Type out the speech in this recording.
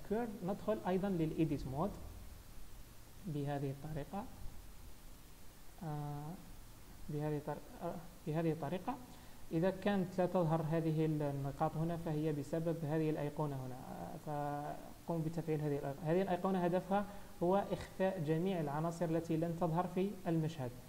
كيرف. ندخل أيضا للإيديت مود بهذه الطريقة. بهذه الطريقة إذا كانت لا تظهر هذه النقاط هنا فهي بسبب هذه الأيقونة هنا، فقم بتفعيل هذه الأيقونة. هدفها هو إخفاء جميع العناصر التي لن تظهر في المشهد.